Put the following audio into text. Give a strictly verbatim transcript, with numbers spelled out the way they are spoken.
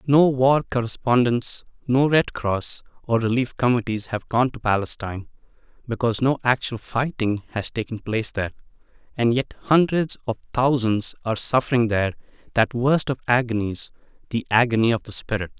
No war correspondents, no Red Cross or relief committees have gone to Palestine because no actual fighting has taken place there. And yet hundreds of thousands are suffering there that worst of agonies, the agony of the spirit.